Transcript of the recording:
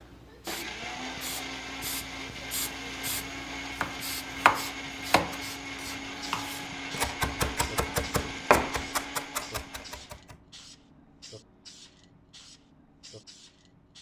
(no speech)